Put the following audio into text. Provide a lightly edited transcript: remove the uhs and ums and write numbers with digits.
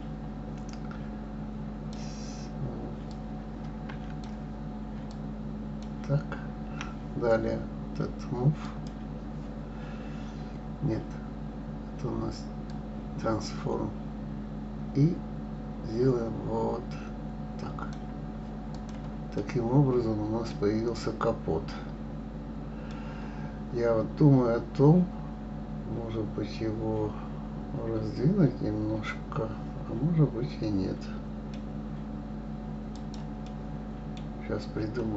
Так, далее вот этот move. Нет, это у нас transform. И сделаем вот так. Таким образом у нас появился капот. Я вот думаю о том, может быть, его раздвинуть немножко, а может быть и нет. Сейчас придумаю.